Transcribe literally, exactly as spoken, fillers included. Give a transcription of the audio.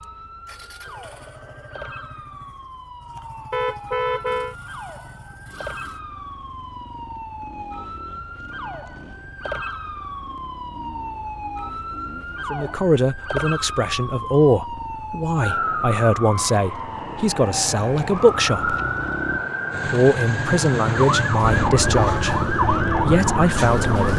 From the corridor with an expression of awe. "Why," I heard one say, "he's got a cell like a bookshop." Or in prison language, my discharge. Yet I felt no